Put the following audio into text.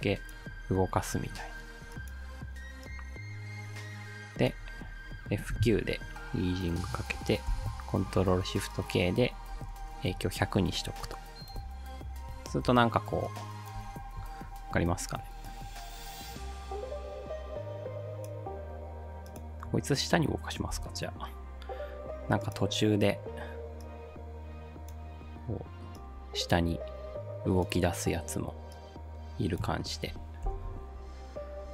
け動かすみたいな。で、F9 でイージングかけて、コントロールシフト K で影響100にしとくと。するとなんかこう、わかりますかね。こいつ下に動かしますか、じゃあ。なんか途中で、こう、下に動き出すやつもいる感じで。